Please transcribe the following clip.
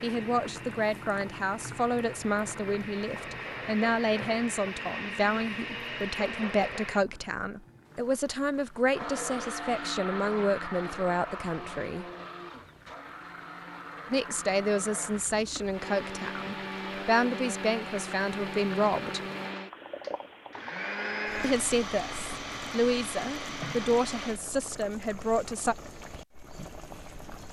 He had watched the Grad Grindhouse, followed its master when he left, and now laid hands on Tom, vowing he would take him back to Coketown. It was a time of great dissatisfaction among workmen throughout the country. Next day there was a sensation in Coketown. Bounderby's bank was found to have been robbed. He had said this: Louisa, the daughter his sister had brought to